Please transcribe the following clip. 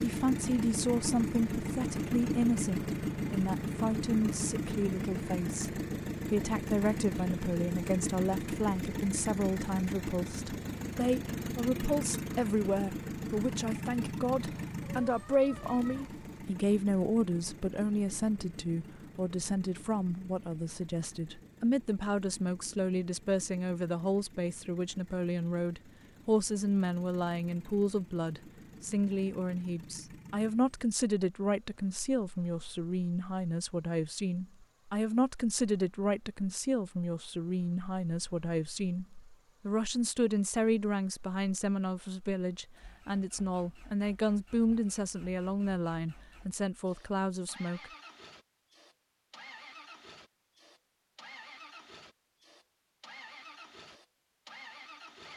He fancied he saw something pathetically innocent in that frightened, sickly little face. The attack directed by Napoleon against our left flank had been several times repulsed. They are repulsed everywhere, for which I thank God and our brave army. He gave no orders, but only assented to, or dissented from, what others suggested. Amid the powder smoke slowly dispersing over the whole space through which Napoleon rode, horses and men were lying in pools of blood, singly or in heaps. I have not considered it right to conceal from your Serene Highness what I have seen. The Russians stood in serried ranks behind Semenov's village and its knoll, and their guns boomed incessantly along their line and sent forth clouds of smoke.